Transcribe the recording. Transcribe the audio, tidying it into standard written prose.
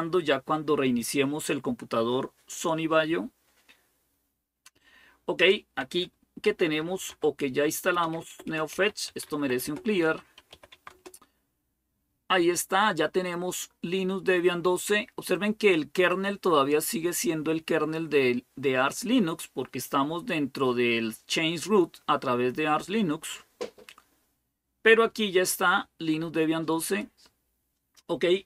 ya cuando reiniciemos el computador Sony Vaio. Ok, aquí que tenemos o que ya instalamos NeoFetch, esto merece un clear. Ahí está, ya tenemos Linux Debian 12. Observen que el kernel todavía sigue siendo el kernel de Arch Linux porque estamos dentro del change root a través de Arch Linux. Pero aquí ya está Linux Debian 12. Ok,